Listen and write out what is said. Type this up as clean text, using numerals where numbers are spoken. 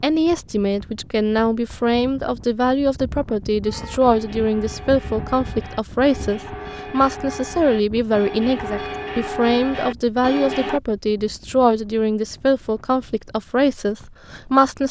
Any estimate which can now be framed of the value of the property destroyed during this fearful conflict of races must necessarily be very inexact. Be framed of the value of the property destroyed during this fearful conflict of races must